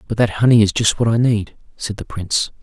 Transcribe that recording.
"But that honey is just what I need," said the prince.